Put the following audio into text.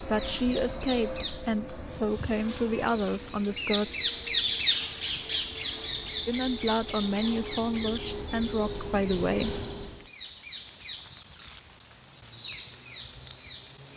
but she escaped and so came to the others on the skirt. Skin and blood on many a thorn bush and rock by the way.